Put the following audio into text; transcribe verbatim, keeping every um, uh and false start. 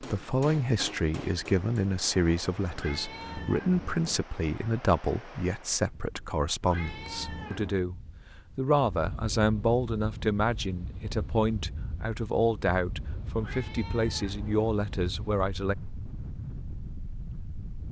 The following history is given in a series of letters, written principally in a double, yet separate correspondence. To do, the rather as I am bold enough to imagine it a point out of all doubt from fifty places in your letters where I select